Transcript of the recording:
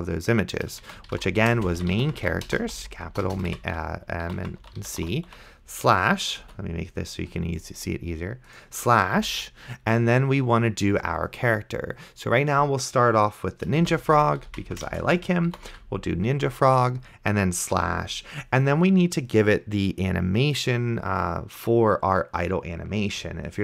those images, which again was main characters, capital M and C, slash, let me make this so you can see it easier, slash, and then we want to do our character. So right now we'll start off with the Ninja Frog because I like him. We'll do Ninja Frog and then slash, and then we need to give it the animation for our idle animation. If you're